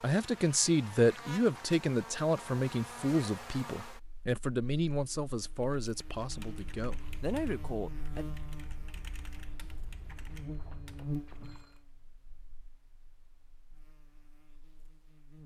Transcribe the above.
I have to concede that you have taken the talent for making fools of people, and for demeaning oneself as far as it's possible to go. Then I recall...